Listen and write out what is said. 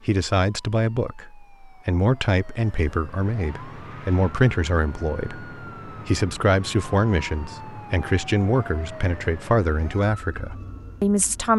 he decides to buy a book, and more type and paper are made, and more printers are employed. He subscribes to foreign missions, and Christian workers penetrate farther into Africa. My name is Tom